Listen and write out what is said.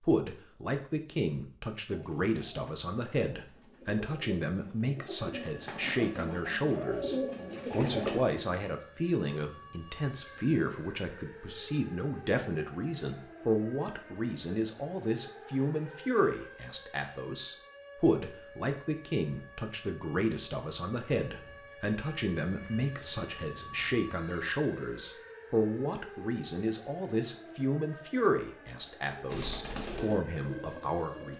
would, like the king, touch the greatest of us on the head, and touching them make such heads shake on their shoulders. Once or twice I had a feeling of intense fear for which I could perceive no definite reason. "For what reason is all this fume and fury?" asked Athos. "Would, like the king, touch the greatest of us on the head, and touching them make such heads shake on their shoulders." "For what reason is all this fume and fury?" asked Athos. "Inform him of our